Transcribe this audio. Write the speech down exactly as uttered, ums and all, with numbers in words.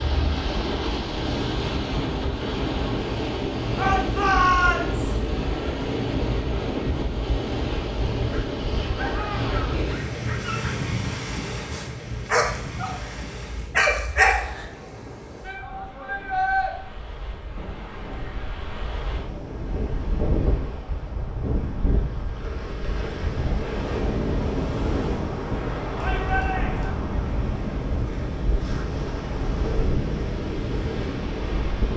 Advance! Are you ready?